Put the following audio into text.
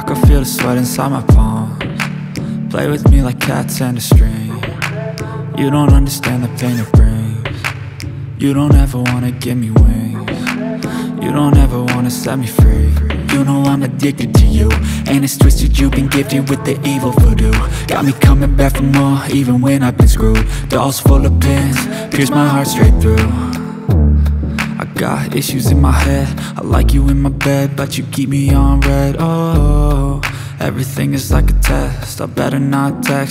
I can feel the sweat inside my palms. Play with me like cats and a string. You don't understand the pain it brings. You don't ever wanna give me wings. You don't ever wanna set me free. You know I'm addicted to you, and it's twisted, you've been gifted with the evil voodoo. Got me coming back for more, even when I've been screwed. Dolls full of pins, pierce my heart straight through. I got issues in my head, I like you in my bed, but you keep me on red. Oh, everything is like a test, I better not text.